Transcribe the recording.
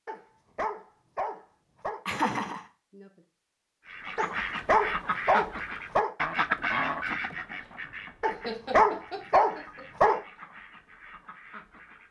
No, but...